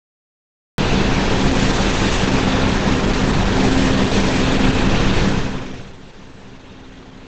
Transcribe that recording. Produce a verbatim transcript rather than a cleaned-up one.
(no speech)